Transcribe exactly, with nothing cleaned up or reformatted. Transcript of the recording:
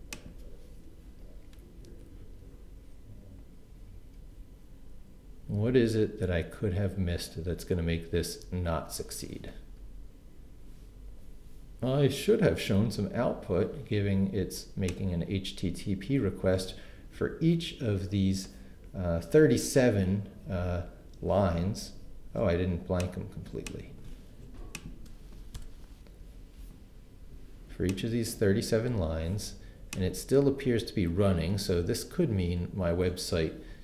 What is it that I could have missed that's going to make this not succeed? Well, I should have shown some output, giving it's making an H T T P request for each of these uh, thirty-seven uh, lines. Oh, I didn't blank them completely. For each of these thirty-seven lines, and it still appears to be running, so this could mean my website